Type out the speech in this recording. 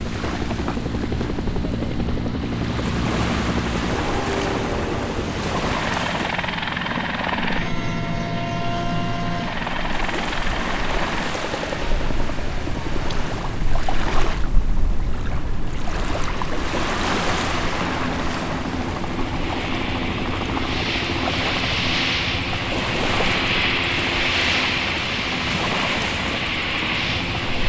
(no speech)